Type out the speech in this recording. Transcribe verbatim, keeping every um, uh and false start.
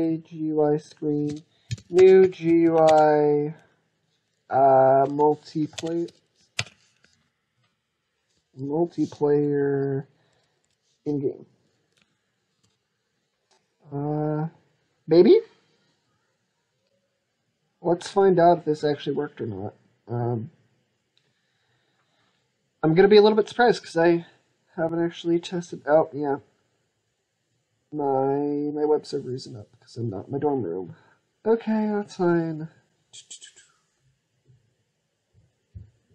G U I screen, new G U I uh, multiplayer, multiplayer in-game. Uh, maybe? Let's find out if this actually worked or not. Um, I'm going to be a little bit surprised because I haven't actually tested out. Oh, yeah. My, my web server isn't up because I'm not in my dorm room. Okay, that's fine.